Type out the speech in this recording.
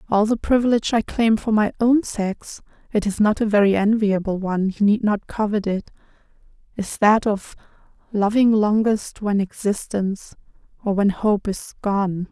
All the privilege I claim for my own sex, it is not a very enviable one, you need not covet it, is that of loving longest when existence or when hope is gone.